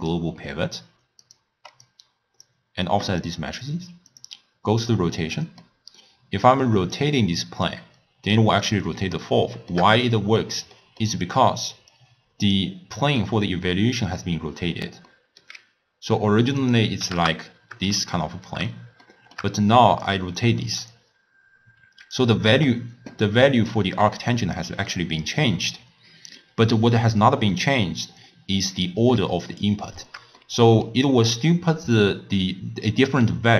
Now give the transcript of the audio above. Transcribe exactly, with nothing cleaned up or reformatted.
global pivot and offset these matrices, goes to rotation. If I'm rotating this plane, then it will actually rotate the fourth. Why it works is because the plane for the evaluation has been rotated. So originally it's like this kind of a plane, but now I rotate this. So the value, the value for the arctangent has actually been changed. But what has not been changed is the order of the input. So it will still put the, the a different value